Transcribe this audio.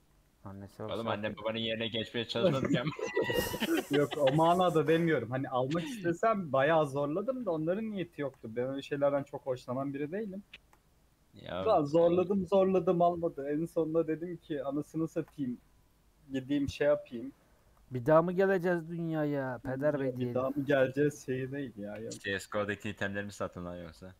Annesi olsa. Oğlum annem babanın yerine geçmeye çalışmadık. Yok o manada demiyorum. Hani almak istesem bayağı zorladım da onların niyeti yoktu. Ben öyle şeylerden çok hoşlanan biri değilim. Ya zorladım almadı. En sonunda dedim ki anasını satayım. Gideyim şey yapayım. Bir daha mı geleceğiz dünyaya? Peder Bey diyelim. Bir daha mı geleceğiz şey değil ya. CSGO'daki itemlerimi satın lan yoksa?